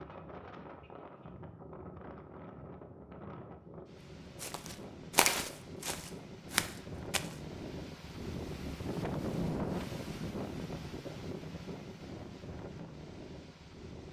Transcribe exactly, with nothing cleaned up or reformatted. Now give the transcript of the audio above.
(no speech)